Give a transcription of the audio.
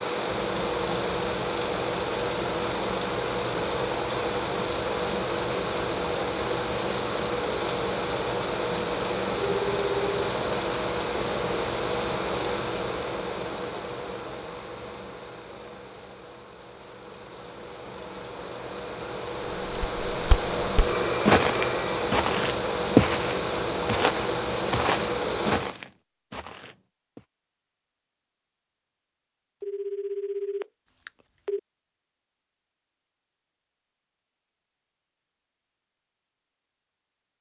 (no speech)